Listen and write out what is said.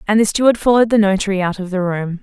And the steward followed the notary out of the room.